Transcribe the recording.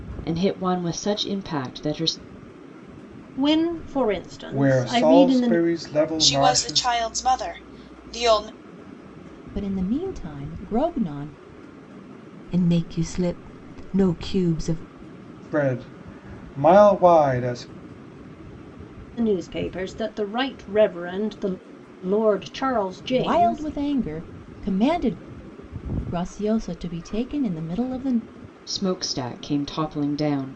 and hit one with such impact that her... When, for instance, where Salisbury's level she was the child's mother, the old... But in the meantime, Grognon... And make you slip no cubes of... bread, mile wide as... The newspapers that the Right Reverend, the Lord Charles James... Wild with anger, commanded Graciosa to be taken in the middle of the... Smokestack came toppling down.